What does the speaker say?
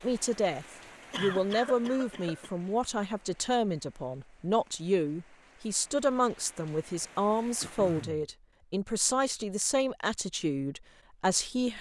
me to death. You will never move me from what I have determined upon, not you." He stood amongst them with his arms folded, in precisely the same attitude as he